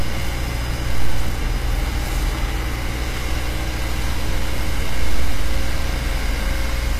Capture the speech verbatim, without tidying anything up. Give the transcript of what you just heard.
(no speech)